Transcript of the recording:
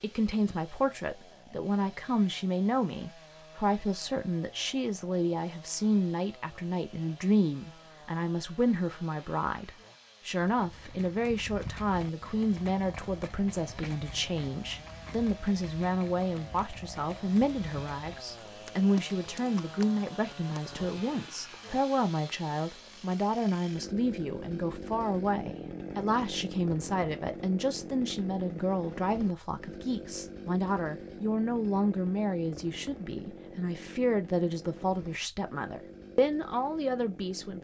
It contains my portrait, that when I come she may know me, for I feel certain that she is the lady I have seen night after night in a dream, and I must win her for my bride." Sure enough, in a very short time the Queen's manner toward the Princess began to change. Then the Princess ran away and washed herself and mended her rags, and when she returned the Green Knight recognized her at once. "Farewell, my child, my daughter and I must leave you and go far away." At last she came in sight of it, and just then she met a girl driving a flock of geese. "My daughter, you are no longer merry as you should be, and I fear that it is the fault of your stepmother." Then all the other beasts went